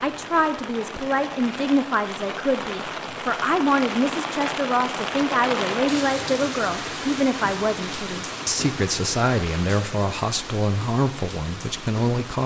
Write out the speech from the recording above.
I tried to be as polite and dignified as I could be, for I wanted Mrs. Chester Ross to think I was a ladylike little girl, even if I wasn't Kitty. Secret society, and therefore a hostile and harmful one, which can only cause